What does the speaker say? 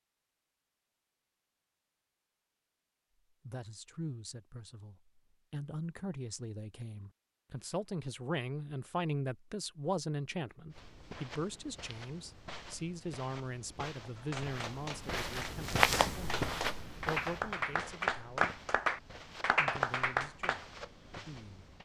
"That is true," said Percival, "and uncourteously they came." Consulting his ring, and finding that this was an enchantment, he burst his chains, seized his armor in spite of the visionary monster as he attempted to defend him, broke open the gates of the tower, and continued his journey.